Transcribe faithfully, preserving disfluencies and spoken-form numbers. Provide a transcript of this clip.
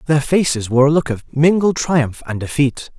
Their faces wore a look of mingled triumph and defeat.